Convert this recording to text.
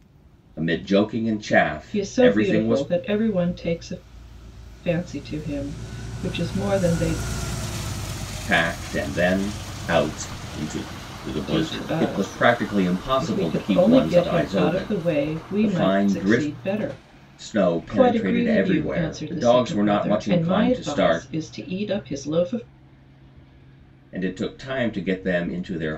Amid joking and chaff, he is so beautiful that everyone takes a fancy to him, which is more than they packed and then out into the blizzard. It was practically impossible to keep one's eyes open. The fine drift better. Snow penetrated everywhere. The dogs were not much inclined to start, and it took time to get them into their